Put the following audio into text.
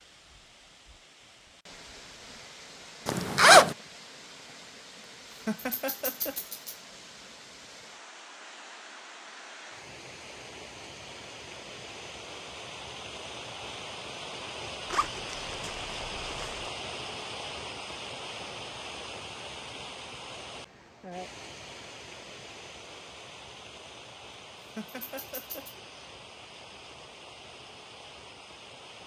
All right.